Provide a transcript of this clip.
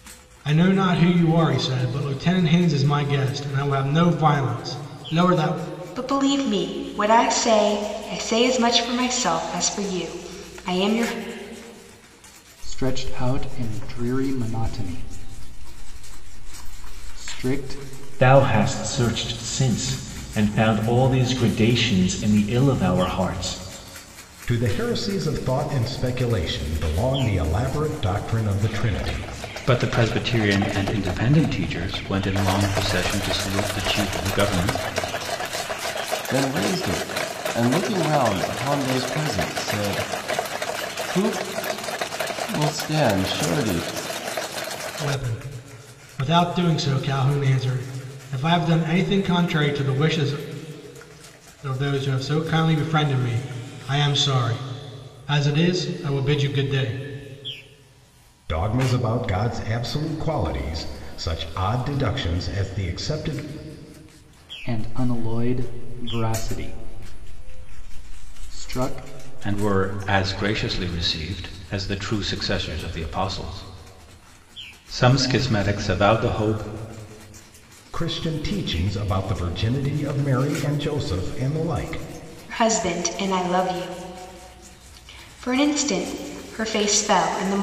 I know not who you are, he said, but Lieutenant Haynes is my guest, and I will have no violence. Lower that... But believe me, what I say as much for myself as for you. I am your... Stretched out in dreary monotony. Strict... Thou hast searched since, and found all these gradations in the ill of our hearts. To the heresies of thought and speculation belong the elaborate doctrine of the Trinity. But the Presbyterian and Independent teachers went in long procession to salute the chief of the government. Then raised it, and looking round upon those present, said, Who will stand surety? Weapon. Without doing so, Calhoun answered, If I have done anything contrary to the wishes of those who have so kindly befriended me, I am sorry. As it is, I will bid you good day. Dogmas about God's absolute qualities, such odd deductions as the accepted and unalloyed veracity, struck and were as graciously received as the true successors of the apostles. Some schismatics avowed the hope Christian teachings about the virginity of Mary and Joseph and the like. Husband, and I love you. For an instant, her face fell, and the